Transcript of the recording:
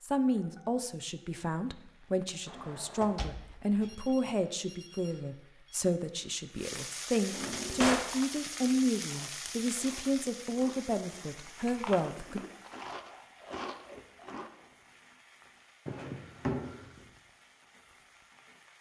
Some means also should be found when she should grow stronger and her poor head should be clearer, so that she should be able to think, to make Edith and Miriam the recipients of all the benefit her wealth could.